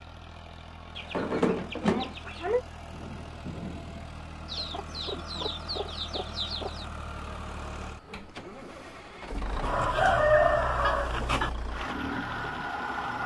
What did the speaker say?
(no speech)